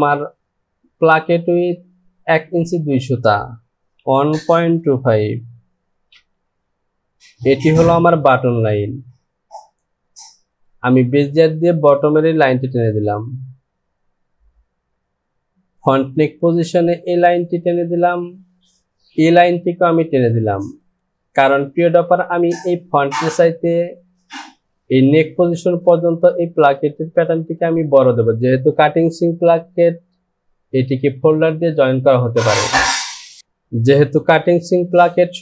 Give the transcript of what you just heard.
আমার placket with 1 ইঞ্চি 2 সুতা 1.25। এটি হলো আমার বাটন লাইন। আমি বেজিয়ার দিয়ে বটমের এই লাইনটি টেনে দিলাম, ফ্রন্ট নেক পজিশনে এই লাইনটি টেনে দিলাম, এই লাইনটিকে আমি টেনে দিলাম। কারণ প্রিয় ডপার আমি এই ফ্রন্টের সাইডে এই নেক পজিশন পর্যন্ত এই প্লাকেটের প্যাটার্নটিকে আমি বড় দেব, যেহেতু কাটিং সুইং প্লাকেট এটিকে ফোল্ডার দিয়ে জয়েন করা হতে পারে। যেহেতু কাটিং সুইং প্লাকেট